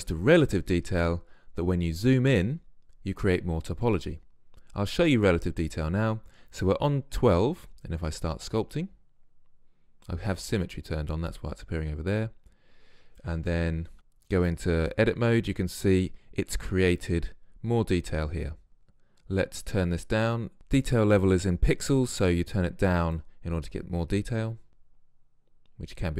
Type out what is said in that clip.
to relative detail that when you zoom in, you create more topology. I'll show you relative detail now. So we're on 12, and if I start sculpting, I have symmetry turned on, that's why it's appearing over there. And then go into edit mode, you can see it's created more detail here. Let's turn this down. Detail level is in pixels, so you turn it down in order to get more detail, which can be